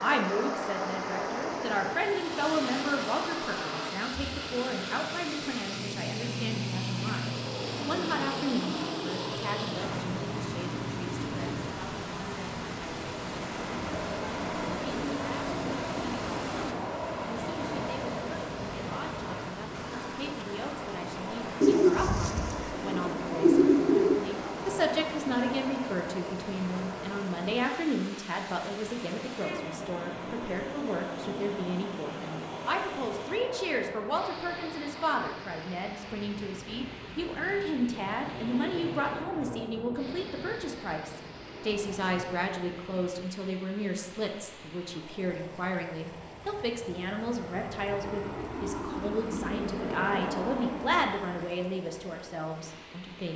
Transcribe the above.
I moved, said Ned Rector, that our friend and fellow member Walter Perkins now take the floor and outline the plans which I understand he has in mind. One hot afternoon, however, the cabin led Jimmy in the shade of the trees to rest while he considered my idea. Maybe the rats will make an easy target. And as soon as we think of Perkins and Oddjob enough capably else that I shall need to keep her up on, went on the boy something doubtfully. The subject was not again referred to between them, and on Monday afternoon Tad Butler was again at the grocery store, prepared for work should there be any for him. "I propose 3 cheers for Walter Perkins and his father," cried Ned, springing to his feet. "You earned him, Tad, and the money you brought home this evening will complete the purchase price." Stacy's eyes gradually closed until they were mere slits, through which he peered inquiringly. "He'll fix the animals and reptiles with his cold, scientific eye till they'll be glad to run away and leave us to ourselves. Don't you think